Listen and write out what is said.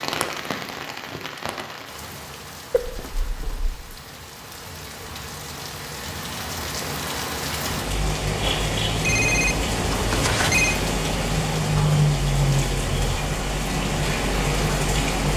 (no speech)